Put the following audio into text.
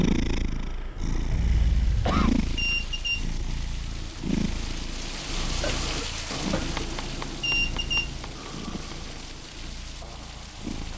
(no speech)